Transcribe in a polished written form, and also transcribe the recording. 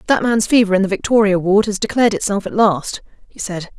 "That man's fever in the Victoria ward has declared itself at last," he said.